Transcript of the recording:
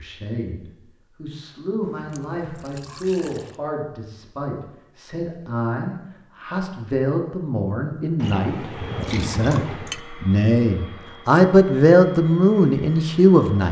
shade, who slew my life by cruel hard despite. Said I, hast veiled the morn in night? He said, nay, I but veiled the moon in hue of night.